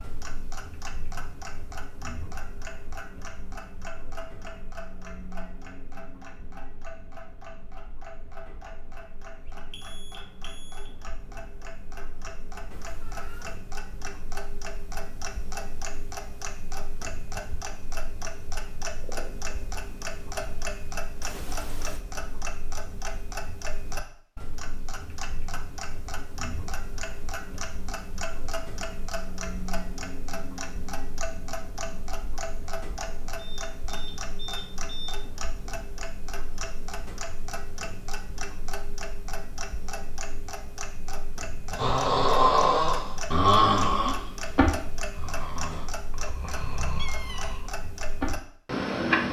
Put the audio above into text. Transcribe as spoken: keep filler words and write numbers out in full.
(no speech)